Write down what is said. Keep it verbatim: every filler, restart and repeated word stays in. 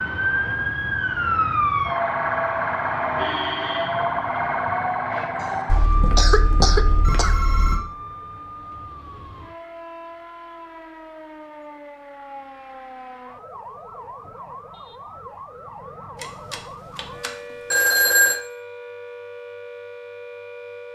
(no speech)